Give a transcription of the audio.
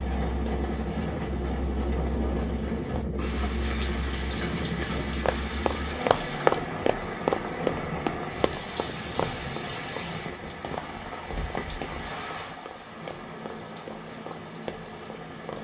(no speech)